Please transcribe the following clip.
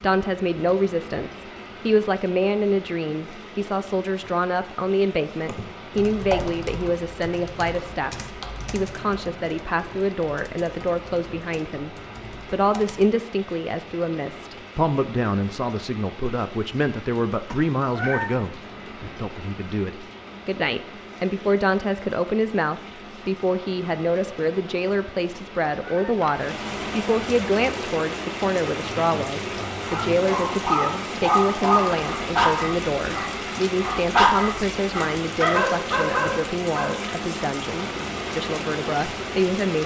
Dantes made no resistance. He was like a man in a dream. He saw soldiers drawn up on the embankment. He knew vaguely that he was ascending a flight of steps. He was conscious that he passed through a door and that the door closed behind him. But all this indistinctly as through a mist. Tom looked down and saw the signal put up, which meant that there were but 3 miles more to go. He felt that he could do it. Good night. And before Dantes could open his mouth, before he had noticed where the jailer placed his bread or the water, before he had glanced towards the corner where the straw was, the jailer disappeared, taking with him the lamp and closing the door, leaving stamped upon the prisoner's mind the dim reflection of the dripping walls of his dungeon. Traditional vertebra, they would have made